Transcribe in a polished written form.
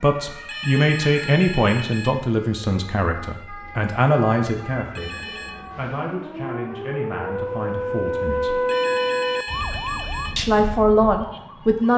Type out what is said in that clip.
But you may take any point in Dr. Livingstone's character and analyze it carefully, and I would challenge any man to find a fault in it. Life forlorn, with none